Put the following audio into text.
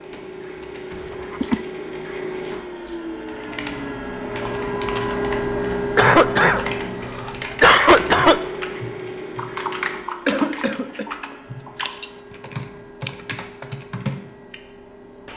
(no speech)